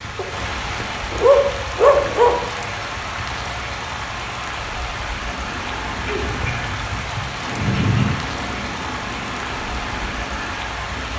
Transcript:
(no speech)